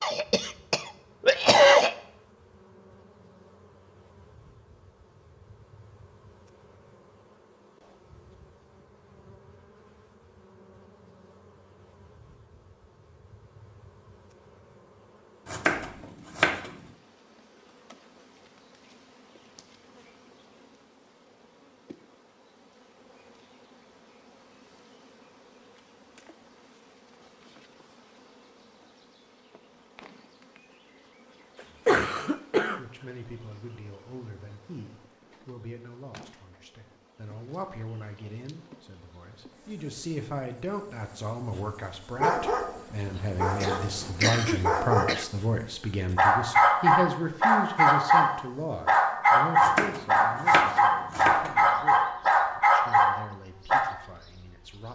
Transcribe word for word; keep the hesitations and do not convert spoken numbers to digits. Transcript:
Many people a good deal older than he will be at no loss to understand. Then I'll go up here when I get in, said the voice. You just see if I don't, that's all. I'm a workhouse brat. And having made this obliging promise, the voice began to whistle. He has refused his assent to law. The most wholesome and necessary. The there lay putrefying in its rot.